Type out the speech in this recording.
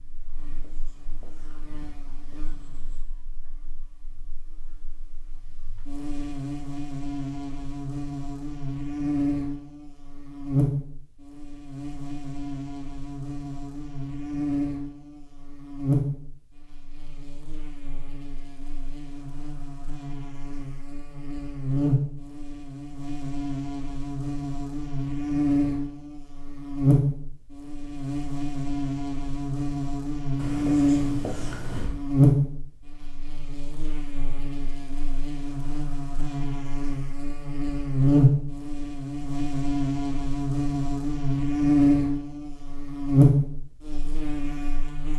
(no speech)